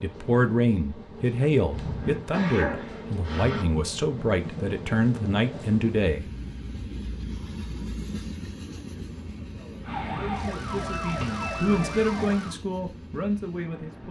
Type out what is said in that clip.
It poured rain, it hailed, it thundered, and the lightning was so bright that it turned the night into day. Who, instead of going to school, runs away with his